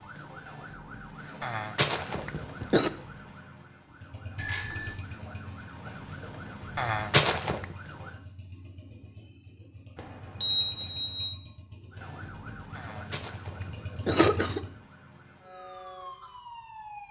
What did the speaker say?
(no speech)